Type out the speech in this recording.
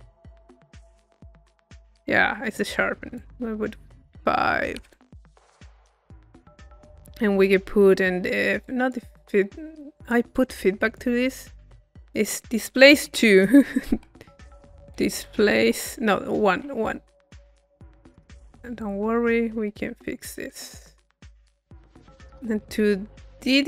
Yeah, it's a sharpen. We put 5. And we can put, and if not, if I put feedback to this, it displays 2. Displays, no, 1. And don't worry, we can fix this. And to